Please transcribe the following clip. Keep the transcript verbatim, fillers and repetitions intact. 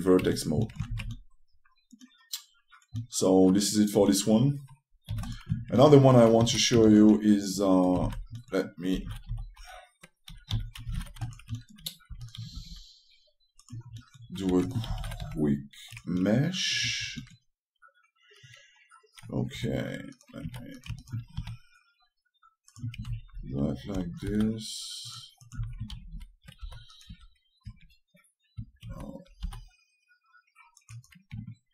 vertex mode. So this is it for this one. Another one I want to show you is, uh, let me do a quick mesh. Okay, let me do it like this. Oh.